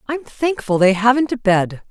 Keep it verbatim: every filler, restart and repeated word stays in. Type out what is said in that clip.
I'm thankful they haven't a bed.